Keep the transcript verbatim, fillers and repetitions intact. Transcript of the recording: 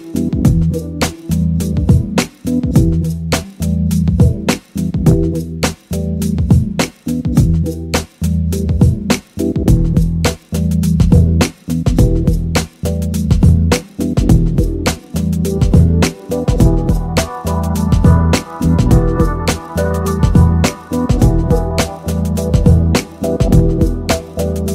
(no speech)